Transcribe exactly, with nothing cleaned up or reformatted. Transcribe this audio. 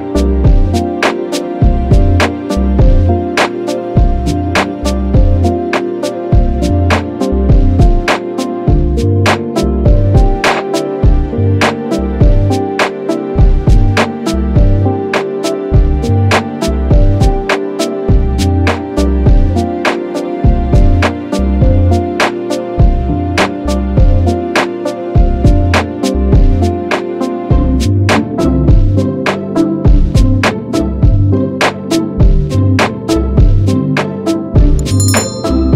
(no speech)